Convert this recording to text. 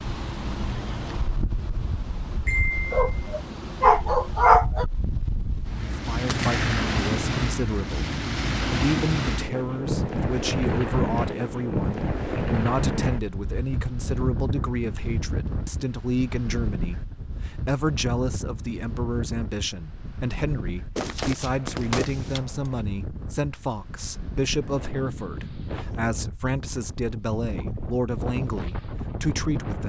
His firefighting was considerable, and even the terrors with which he overawed everyone were not attended with any considerable degree of hatred. The distant league in Germany, ever jealous of the emperor's ambition, and Henry, besides remitting them some money, sent Fox, Bishop of Hereford, as Francis did Bellay, Lord of Langley, to treat with them.